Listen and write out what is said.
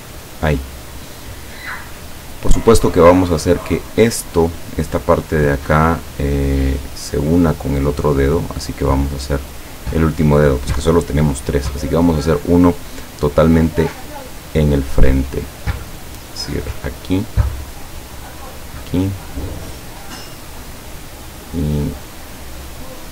ahí. Por supuesto que vamos a hacer que esta parte de acá se una con el otro dedo, así que vamos a hacer el último dedo, pues que solo tenemos 3, así que vamos a hacer uno totalmente en el frente, es decir, aquí, aquí